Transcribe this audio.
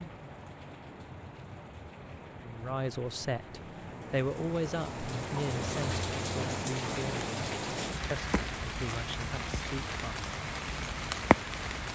Rise or set, they were always up and near the centre before the green building, a testament to who actually had to speak first.